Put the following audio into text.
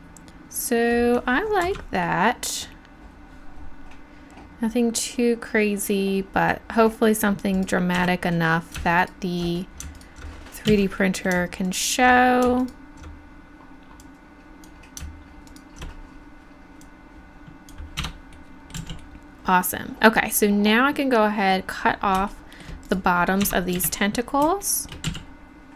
So I like that. Nothing too crazy, but hopefully something dramatic enough that the 3D printer can show. Awesome. Okay, so now I can go ahead, cut off the bottoms of these tentacles.